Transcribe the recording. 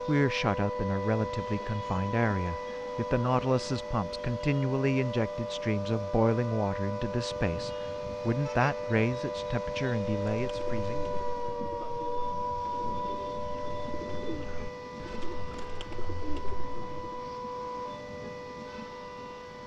We're shut up in a relatively confined area, yet the Nautilus's pumps continually injected streams of boiling water into this space. Wouldn't that raise its temperature and delay its freezing?